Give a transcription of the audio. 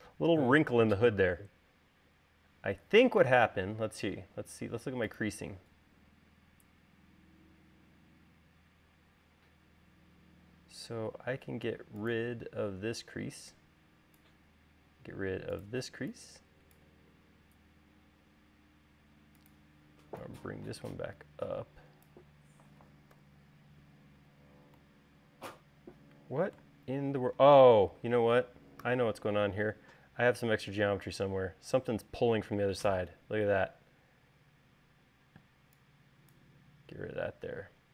Little wrinkle in the hood there. I think what happened, let's see, let's look at my creasing. So I can get rid of this crease, get rid of this crease. I'll bring this one back up. What in the world? Oh, you know what? I know what's going on here. I have some extra geometry somewhere. Something's pulling from the other side. Look at that. Get rid of that there.